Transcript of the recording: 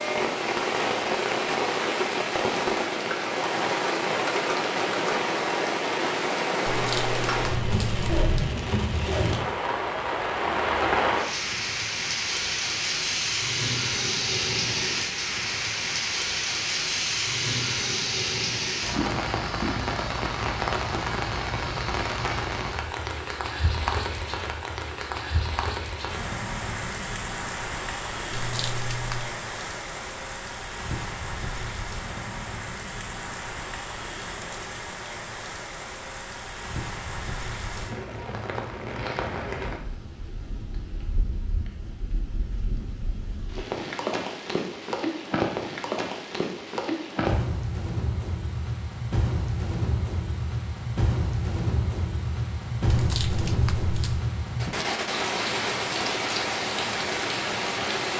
(no speech)